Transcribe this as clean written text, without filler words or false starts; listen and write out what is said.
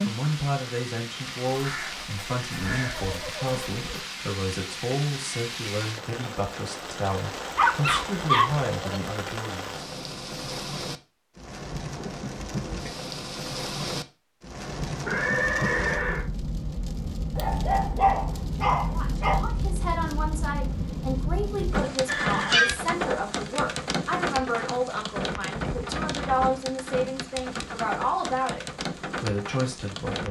From one part of these ancient walls, in front of the inner court of the castle, arose a tall, circular, heavy buttressed tower, considerably higher than the other buildings. And gravely put his paw in the center of the work. I remember an old uncle of mine who put $200 in the savings bank, forgot all about it. Where the choice stood